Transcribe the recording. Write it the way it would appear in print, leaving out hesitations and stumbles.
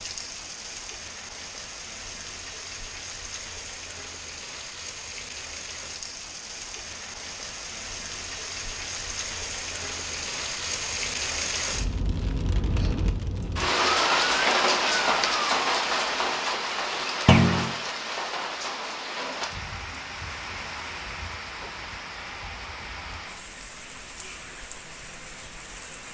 (no speech)